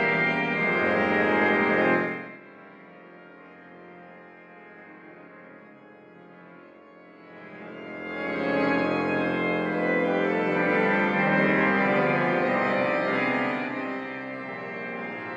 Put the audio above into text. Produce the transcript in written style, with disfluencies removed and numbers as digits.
(no speech)